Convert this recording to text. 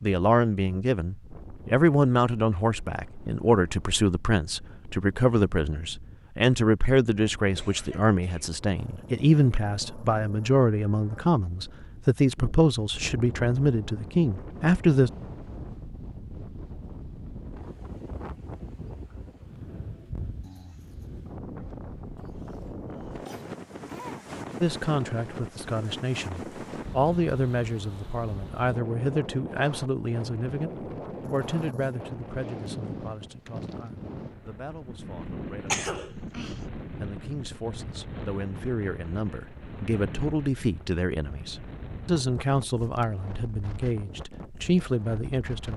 the alarm being given, everyone mounted on horseback in order to pursue the prince, to recover the prisoners, and to repair the disgrace which the army had sustained. It even passed by a majority among the commons that these proposals should be transmitted to the king. After this, contract with the Scottish nation, all the other measures of the Parliament either were hitherto absolutely insignificant, or tended rather to the prejudice of the Protestant cause of Ireland. The battle was fought on Great Island, and the king's forces, though inferior in number, gave a total defeat to their enemies. The Council of Ireland had been engaged, chiefly by the interest in